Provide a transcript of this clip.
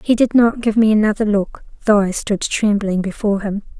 He did not give me another look, though I stood trembling before him.